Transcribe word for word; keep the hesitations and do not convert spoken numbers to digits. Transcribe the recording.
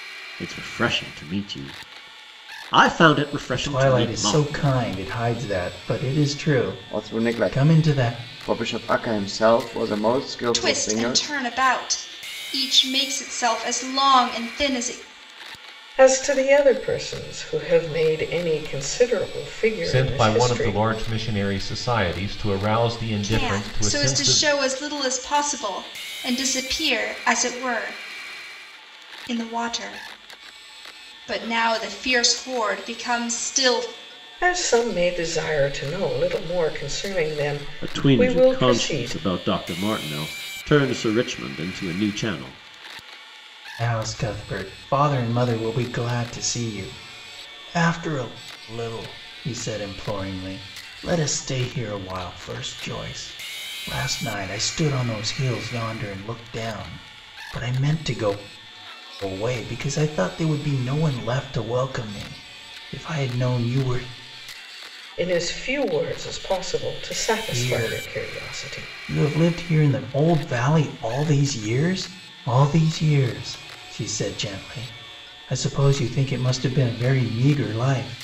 It's refreshing to meet you. I found it refreshing Twilight to meet Twilight is so kind, it hides that, but it is true. Also Nicholas. Come into that. For Bishop Akka himself was a most skillful Twist singer. Twist and turn about. Each makes itself as long and thin as it... As to the other persons who have made any considerable figure Sent in this by history, one of the large missionary societies to arouse the indifferent can, to a so sense as to show as little as possible, and disappear, as it were, in the water. But now the fierce horde becomes still... As some may desire to know a little more concerning them, a twinge of conscience about Doctor Martineau turned Sir Richmond into a new channel. Alice Cuthbert, Father and Mother will be glad to see you. After a little, he said imploringly. Let us stay here a while first, Joyce. Last night I stood on those hills yonder and looked down, but I meant to go away because I thought there would be no one left to welcome me. If I had known you were... In as few words as possible to satisfy here. Their curiosity. You have lived here in the old valley all these years? All these years, she said gently. I suppose you think it must have been a very meager life.